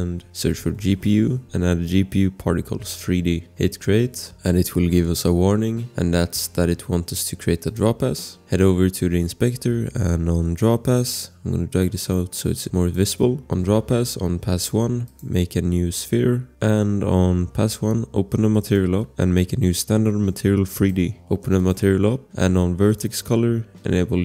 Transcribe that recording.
and search for GPU and add GPU particles 3D. Hit create and it will give us a warning, and that's that it wants us to create a draw pass. Head over to the inspector and on draw pass, I'm going to drag this out so it's more visible. On draw pass, on pass 1, make a new sphere, and on pass 1, open the material up and make a new standard material 3D. Open the material up and on vertex color, enable